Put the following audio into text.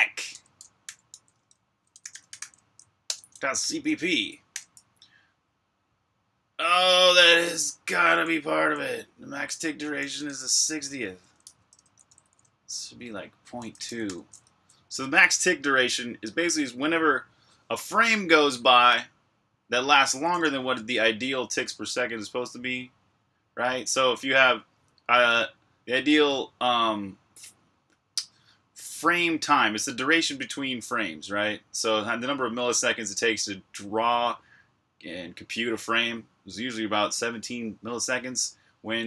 .cpp. Oh, that has gotta be part of it. The max tick duration is the 60th. This should be like 0.2. So the max tick duration is basically whenever a frame goes by that lasts longer than what the ideal ticks per second is supposed to be, right? So if you have the ideal frame time, it's the duration between frames, right? So the number of milliseconds it takes to draw and compute a frame is usually about 17 milliseconds. When